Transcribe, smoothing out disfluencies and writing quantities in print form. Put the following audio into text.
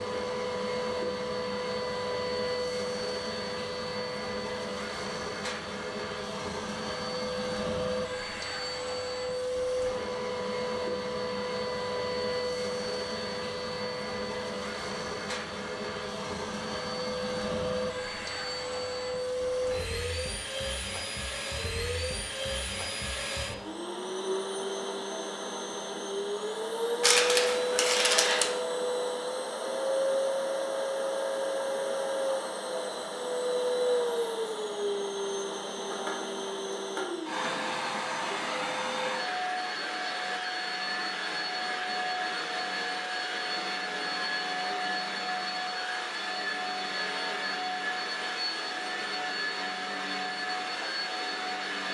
(no speech)